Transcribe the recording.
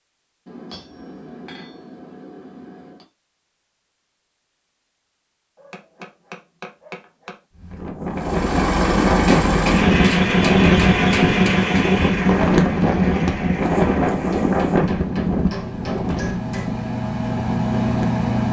(no speech)